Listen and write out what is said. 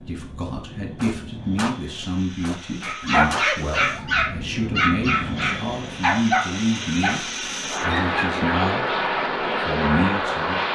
If God had gifted me with some beauty and wealth, I should have made it hard for you to leave me, as it is now for me to